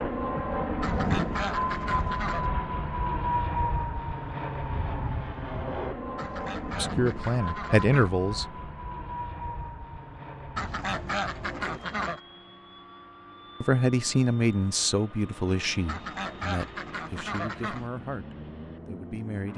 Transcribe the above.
Obscure planet. At intervals. Never had he seen a maiden so beautiful as she, and that if she would give him her heart, they would be married